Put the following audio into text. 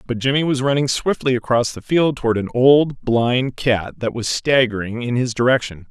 but Jimmy was running swiftly across the field toward an old, blind cat that was staggering in his direction.